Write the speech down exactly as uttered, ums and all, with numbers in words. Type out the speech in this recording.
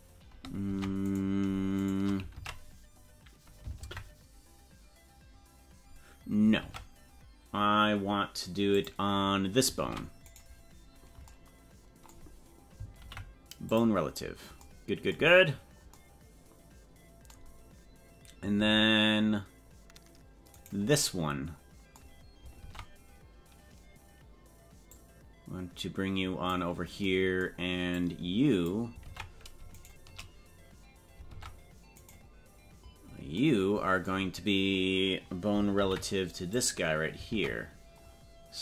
Mm, no. I want to do it on this bone. Bone relative. Good, good, good. And then this one. I want to bring you on over here, and you... You are going to be a bone relative to this guy right here.